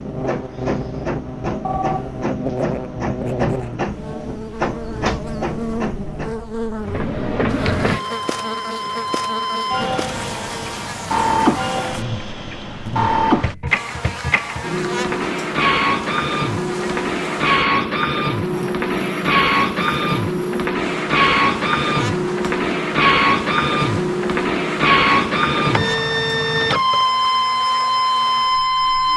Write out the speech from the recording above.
(no speech)